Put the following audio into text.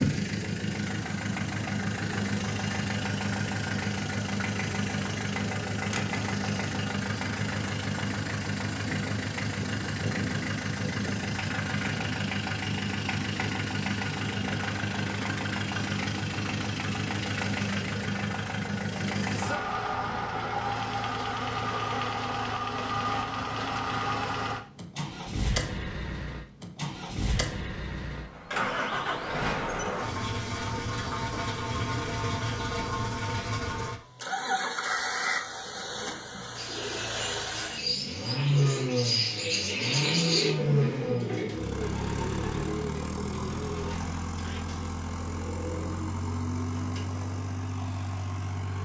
(no speech)